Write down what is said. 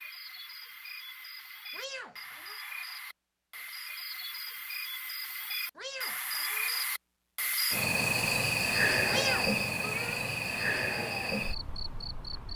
(no speech)